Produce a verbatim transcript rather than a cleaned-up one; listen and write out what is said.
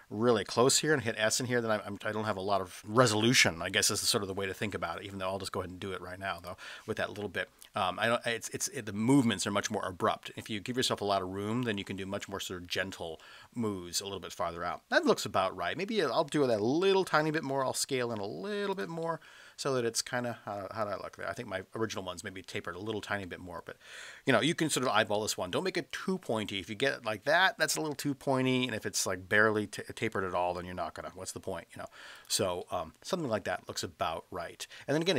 really close here and hit S in here, then I, I don't have a lot of resolution, I guess is sort of the way to think about it, even though I'll just go ahead and do it right now, though, with that little bit. Um, I don't, it's, it's, it, the movements are much more abrupt. If you give yourself a lot of room, then you can do much more sort of gentle moves a little bit farther out. That looks about right. Maybe I'll do that a little tiny bit more. I'll scale in a little bit more so that it's kind of, how, how did I look there? I think my original ones maybe tapered a little tiny bit more, but you know, you can sort of eyeball this one. Don't make it too pointy. If you get it like that, that's a little too pointy. And if it's like barely t tapered at all, then you're not gonna, what's the point, you know? So um, something like that looks about right. And then again,